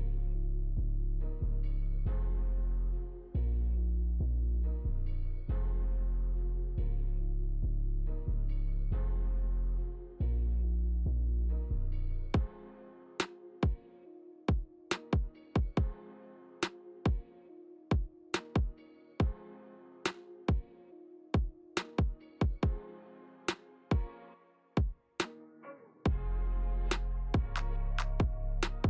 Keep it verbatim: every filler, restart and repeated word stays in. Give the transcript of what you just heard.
(no speech)